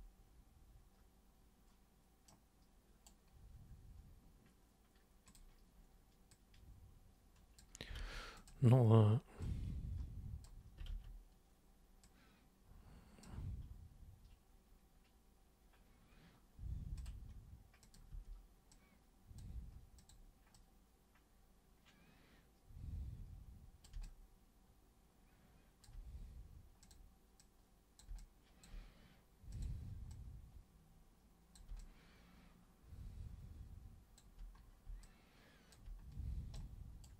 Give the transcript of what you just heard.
Ну,